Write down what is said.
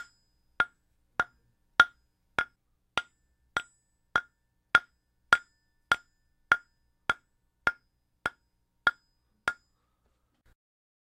(no speech)